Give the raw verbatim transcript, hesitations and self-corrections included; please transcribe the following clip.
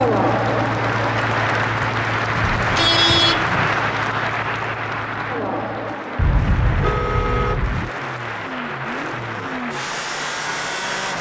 (no speech)